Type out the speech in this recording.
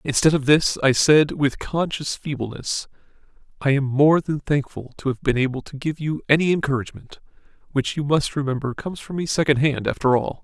Instead of this, I said with conscious feebleness, I am more than thankful to have been able to give you any encouragement, which you must remember comes from me second-hand after all.